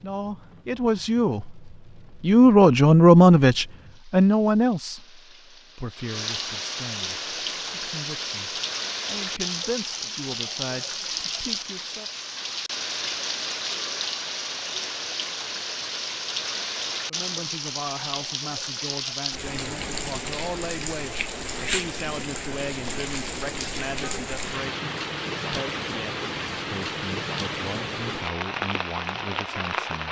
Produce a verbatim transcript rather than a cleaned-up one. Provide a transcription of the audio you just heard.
No, it was you. You, Rodyon Romanovich, and no one else. Porfiry whispered sternly. Convict me. I am convinced that you will decide to keep yourself. Remembrances of our house, of Master George, of Aunt Jane, and Mister Clark are all laid waste. I see you sound with Mister Egg and driven to reckless madness and desperation. Oh, yeah. With one in power and one with a sanction.